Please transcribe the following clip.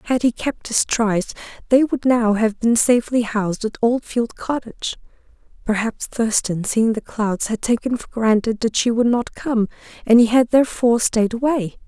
Had he kept his tryst, they would now have been safely housed at Oldfield Cottage. Perhaps Thurston, seeing the clouds, had taken for granted that she would not come, and he had therefore stayed away.